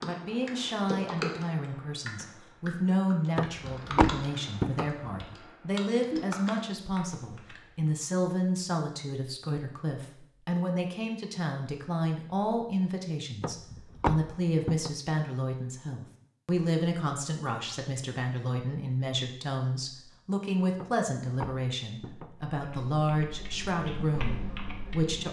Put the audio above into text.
but being shy and retiring persons with no natural inclination for their part, they lived as much as possible in the sylvan solitude of Scoider Cliff, and when they came to town declined all invitations on the plea of Mrs. van der Luyden's health. "We live in a constant rush," said Mr. van der Luyden in measured tones, looking with pleasant deliberation about the large, shrouded room, which to